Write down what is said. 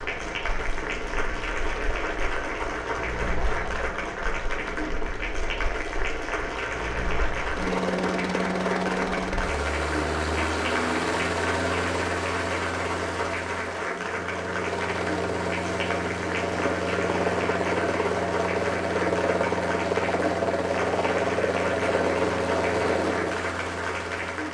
(no speech)